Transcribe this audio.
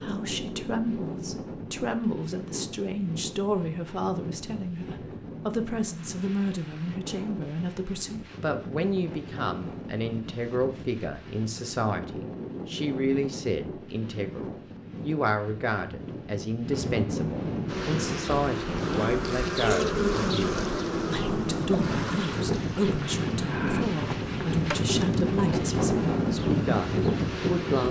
How she trembles at the strange story her father is telling her, of the presence of the murderer in her chamber, and of the pursuit. But when you become an integral figure in society, she really said integral, you are regarded as indispensable, and society won't let go of you. I looked to the door and closed, open a short time before, in order to shatter the light as visible. Speak up. Good luck.